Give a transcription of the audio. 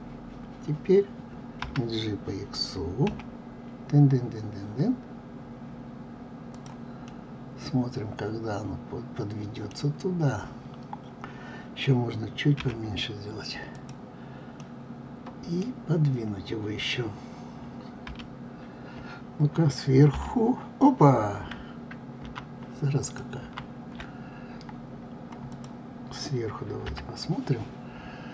Теперь g по x. Смотрим, когда оно подведется туда. Еще можно чуть поменьше сделать. И подвинуть его еще. Ну-ка, сверху. Опа! Зараз какая. Сверху давайте посмотрим.